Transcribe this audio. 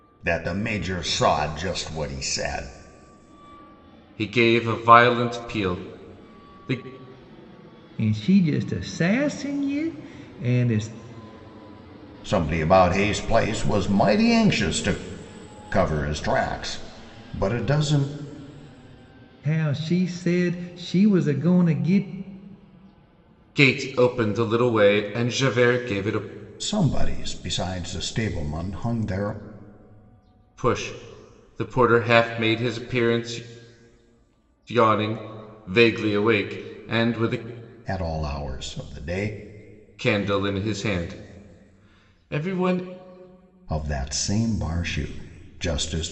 that the Major saw just what he said. He gave a violent peal. And she just assassin you? And it's... Somebody about Hayes Place was mighty anxious to cover his tracks, but it doesn't... How she said she was a-gonna get... Gate opened a little way, and Javert gave it a... Somebody's besides the stableman hung there. Push. The porter half made his appearance, yawning, vaguely awake, and with a... At all hours of the day. Candle in his hand. Everyone... Of that same bar shoe, just as